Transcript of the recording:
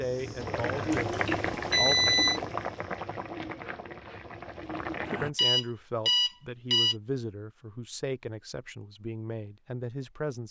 stay and Prince Andrew felt that he was a visitor for whose sake an exception was being made, and that his presence